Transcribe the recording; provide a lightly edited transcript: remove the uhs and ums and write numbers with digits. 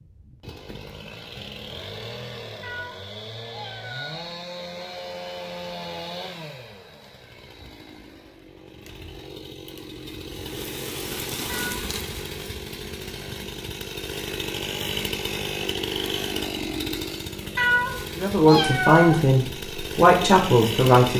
Another want to find him. Whitechapel's the right